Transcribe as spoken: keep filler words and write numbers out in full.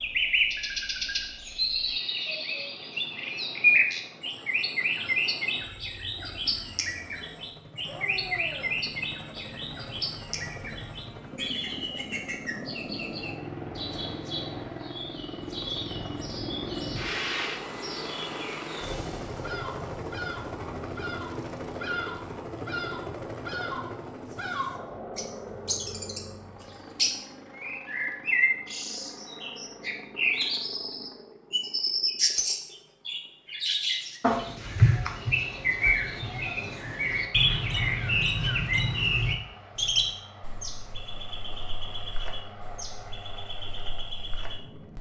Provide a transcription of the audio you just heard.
(no speech)